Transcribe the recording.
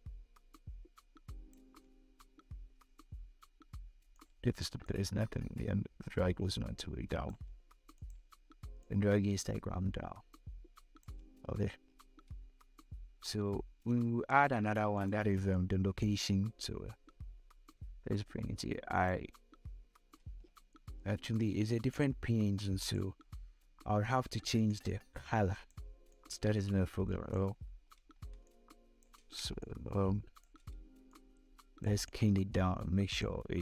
Dit is de president en die drag was natuurlijk down. En drag is diagram down. Okay. So we will add another one that is the location. So let's bring it here. Actually is a different page, and so I'll have to change the color. So that is no problem. So let's clean it down, make sure